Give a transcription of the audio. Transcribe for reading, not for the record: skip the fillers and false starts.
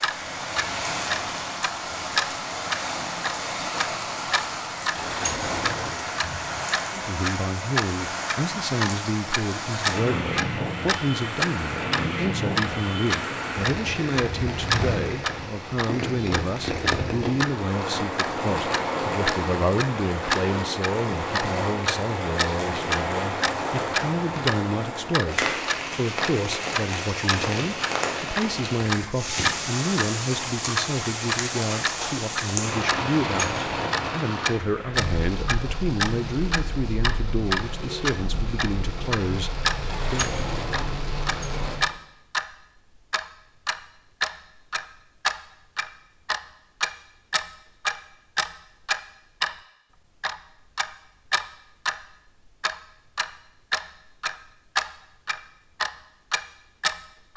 Moving by hand, as the sand is being poured into the roadway, what ends up done can also be far with. Whatever she may attempt today of harm to any of us will be in the way of Seafoot Plot. Drifting around playing song and keeping our own sight of our eyes for a while. But how would the dynamite explode? For of course, that is what you intend. The place is my own property, and no one has to be consulted with regard to what they may wish to do about it. Adam caught her other hand, and between them they drew her through the outer door which the servants were beginning to close.